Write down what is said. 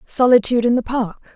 Solitude in the park.